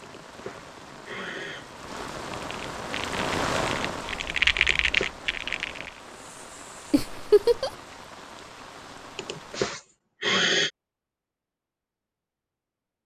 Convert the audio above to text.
(no speech)